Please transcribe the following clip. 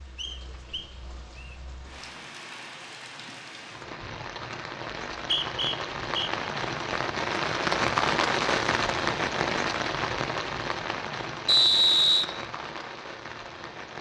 (no speech)